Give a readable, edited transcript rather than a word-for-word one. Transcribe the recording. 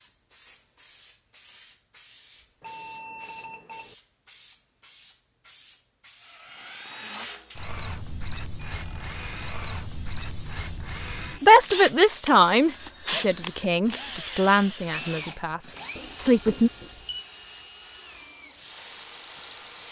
Best of it this time, he said to the king, just glancing at him as he passed. Sleep with me.